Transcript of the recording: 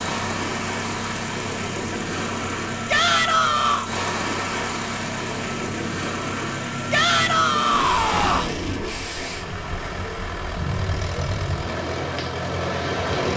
(no speech)